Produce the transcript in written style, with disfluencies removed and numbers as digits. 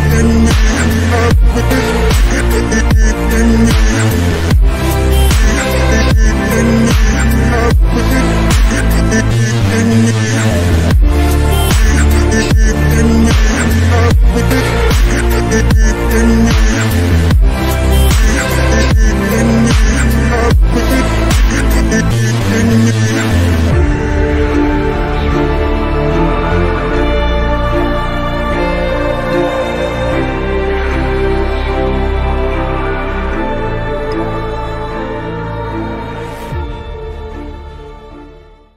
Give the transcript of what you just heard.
(no speech)